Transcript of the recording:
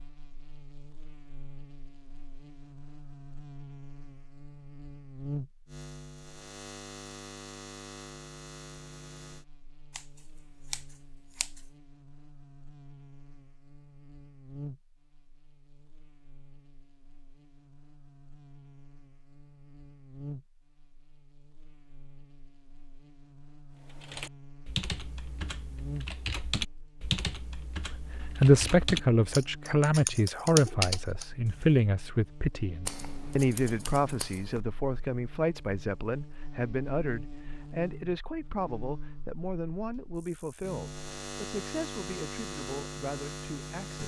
And the spectacle of such calamities horrifies us in filling us with pity. Many vivid prophecies of the forthcoming flights by Zeppelin have been uttered, and it is quite probable that more than one will be fulfilled. But success will be attributable rather to accident.